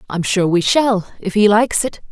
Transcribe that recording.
I'm sure we shall, if he likes it.